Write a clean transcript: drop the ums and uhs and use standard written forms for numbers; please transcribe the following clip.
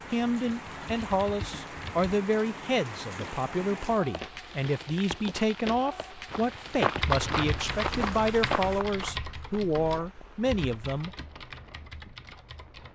Hampden, and Hollis, are the very heads of the popular party, and if these be taken off, what fate must be expected by their followers, who are, many of them,